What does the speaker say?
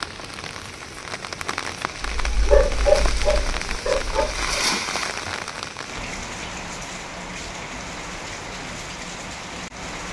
(no speech)